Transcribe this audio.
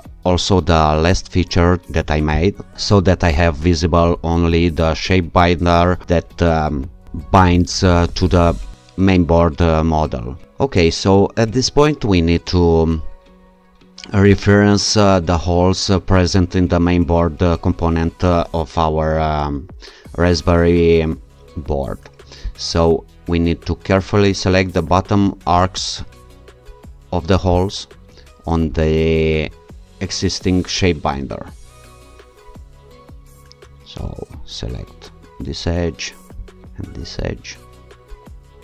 Also the last feature that I made, so that I have visible only the shape binder that binds to the mainboard model. Okay, so at this point we need to reference the holes present in the mainboard component of our Raspberry board. So we need to carefully select the bottom arcs of the holes on the existing shape binder. So select this edge and this edge.